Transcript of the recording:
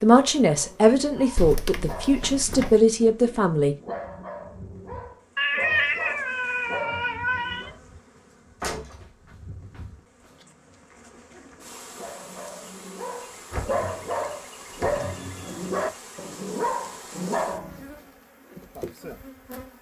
The Marchioness evidently thought that the future stability of the family